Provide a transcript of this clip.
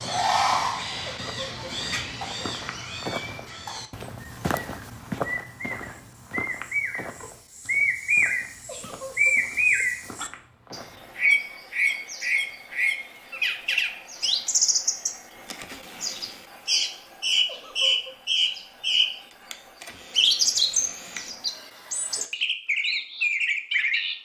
(no speech)